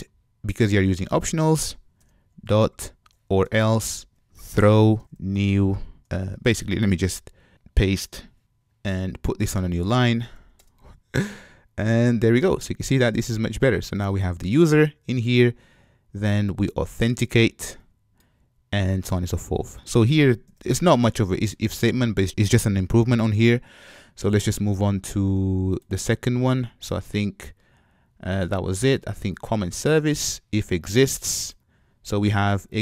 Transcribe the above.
because you're using optionals, dot or else throw new, basically let me just paste and put this on a new line. And there we go. So you can see that this is much better. So now we have the user in here, then we authenticate and so on and so forth. So here it's not much of a if statement, but it's just an improvement on here. So let's just move on to the second one. So I think that was it. I think comment service if exists. So we have